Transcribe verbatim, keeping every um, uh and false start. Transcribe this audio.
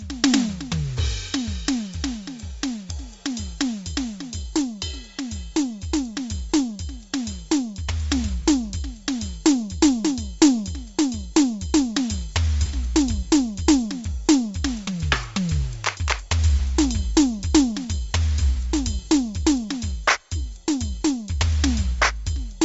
(no speech)